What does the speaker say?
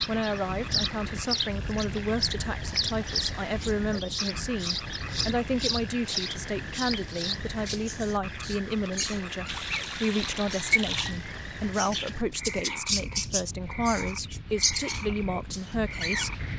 When I arrived, I found her suffering from one of the worst attacks of typhus I ever remember to have seen, and I think it my duty to state candidly that I believe her life to be in imminent danger. We reached our destination, and Ralph approached the gates to make his first inquiries. "It's particularly marked in her case,"